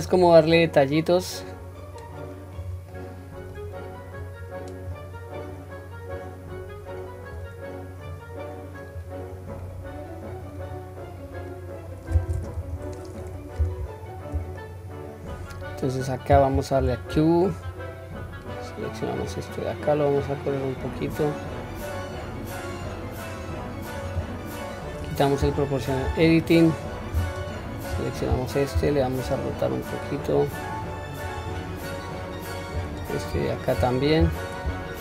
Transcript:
Es como darle detallitos. Entonces acá vamos a darle a Q, seleccionamos esto de acá, lo vamos a correr un poquito, quitamos el proportional editing, seleccionamos este, le vamos a rotar un poquito, este de acá también,